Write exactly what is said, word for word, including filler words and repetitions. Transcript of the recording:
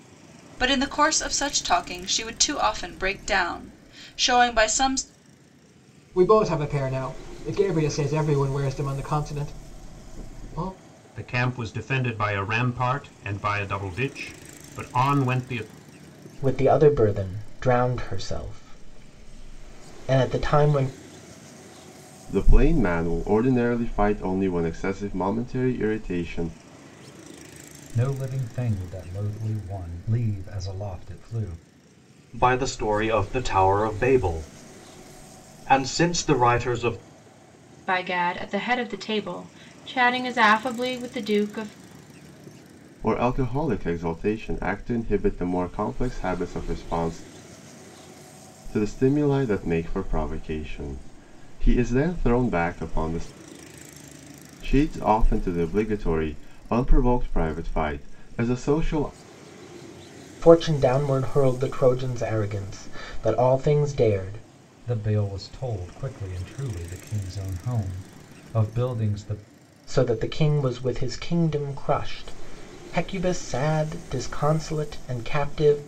But in the course of such talking she would too often break down, showing by some... We both have a pair now. Gabriel says everyone wears them on the continent. Oh. The camp was defended by a rampart and by a double ditch, but on went the... With the other burthen, drowned herself. And at the time when... The plain man will ordinarily fight only when excessive momentary irritation. No living thing would that loathly one leave as aloft it flew. By the story of the Tower of Babel. And since the writers of... By Gad at the head of the table, chatting as affably with the Duke of... Or alcoholic exaltation act to inhibit the more complex habits of response to the stimuli that make for provocation. He is then thrown back upon the... Sheets off into the obligatory, unprovoked private fight, as a social... Fortune downward hurled the Trojans' arrogance, that all things dared. The bale was told quickly and truly the king's own home, of buildings the... So that the king was with his kingdom crushed, Hecubus sad, disconsolate, and captive.